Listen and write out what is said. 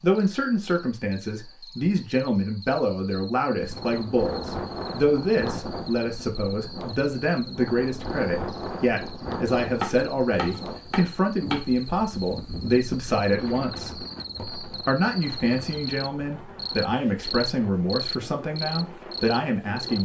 though in certain circumstances these gentlemen bellow their loudest like bulls, though this, let us suppose, does them the greatest credit, yet, as I have said already, confronted with the impossible, they subside at once. Are not you fancying, gentlemen, that I am expressing remorse for something now? That I am asking